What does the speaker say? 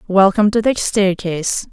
Welcome to the staircase.